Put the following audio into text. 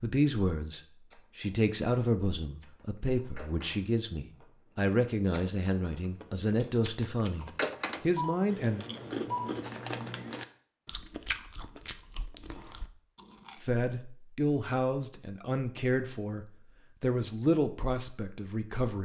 With these words, she takes out of her bosom a paper which she gives me. I recognize the handwriting as Annetto Stefani. His mind and fed, ill-housed, and uncared for, there was little prospect of recovery.